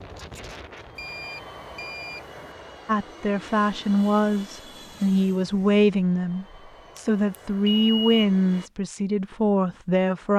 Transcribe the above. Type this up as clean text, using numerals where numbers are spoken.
That their fashion was, and he was waving them, so that 3 winds proceeded forth therefrom.